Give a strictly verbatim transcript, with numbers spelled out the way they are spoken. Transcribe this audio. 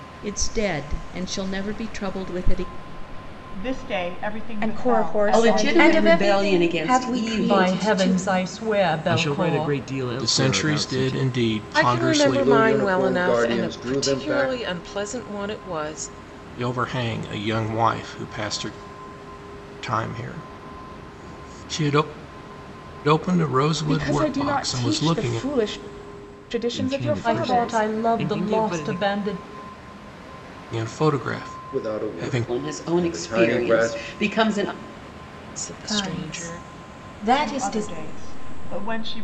It's dead, and she'll never be troubled with it again. This day, everything and Korihor, a legitimate rebellion against evil. By heavens, I swear, Belcor. I shall write a great deal. The centuries did indeed ponderously. I can remember mine well enough, and a particularly unpleasant one it was. You overhang a young wife who passed her time here. She had op opened a rosewood workbox and was looking at foolish traditions of your father. I thought I loved the lost, abandoned. And photograph. Without a word. Having on his own experience becomes an. Said the stranger. That is to. But when she